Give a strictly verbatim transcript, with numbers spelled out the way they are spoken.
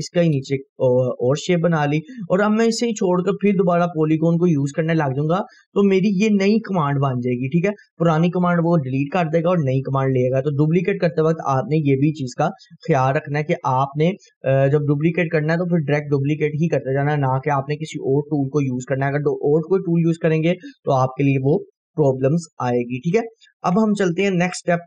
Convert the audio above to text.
इसका ही नीचे और शेप बना ली और अब मैं इसे ही छोड़कर फिर दोबारा पॉलीगॉन को यूज करने लग जाऊंगा तो मेरी ये नई कमांड बन जाएगी। ठीक है, पुरानी कमांड वो डिलीट कर देगा और नई कमांड लेगा। तो डुप्लीकेट करते वक्त आपने ये भी चीज का ख्याल रखना है कि आपने जब डुप्लीकेट करना है तो फिर डायरेक्ट डुप्लीकेट ही करते जाना, ना कि आपने किसी और टूल को यूज करना है। अगर और कोई टूल यूज करेंगे तो आपके लिए वो प्रॉब्लम्स आएगी। ठीक है, अब हम चलते हैं नेक्स्ट स्टेप